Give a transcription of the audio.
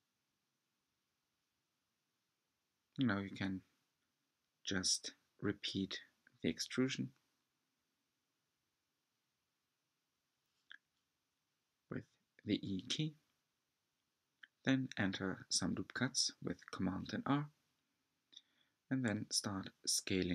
Now you can just repeat the extrusion with the E key, then enter some loop cuts with Command and R, and then start scaling